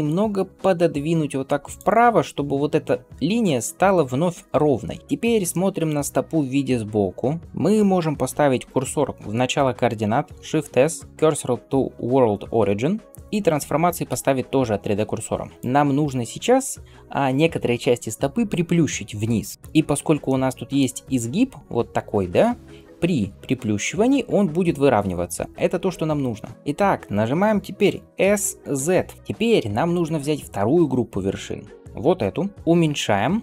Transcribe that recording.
немного пододвинуть вот так вправо, чтобы вот эта линия стала вновь ровной. Теперь смотрим на стопу в виде сбоку. Мы можем поставить курсор в начало координат, Shift-S, Cursor to World Origin. И трансформации поставить тоже от 3D курсором. Нам нужно сейчас некоторые части стопы приплющить вниз. И поскольку у нас тут есть изгиб вот такой, да, при приплющивании он будет выравниваться. Это то, что нам нужно. Итак, нажимаем теперь SZ. Теперь нам нужно взять вторую группу вершин. Вот эту. Уменьшаем.